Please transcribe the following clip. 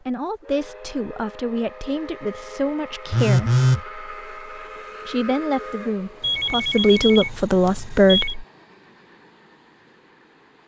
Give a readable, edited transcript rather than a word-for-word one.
And all this too after we had tamed it with so much care. She then left the room, possibly to look for the lost bird.